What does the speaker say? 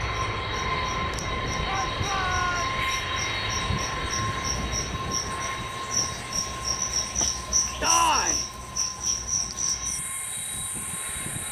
Die!